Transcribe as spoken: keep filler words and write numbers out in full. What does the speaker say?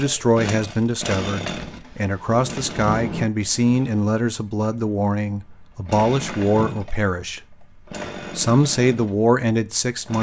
destroy has been discovered, and across the sky can be seen in letters of blood the warning, abolish war or perish. Some say the war ended six months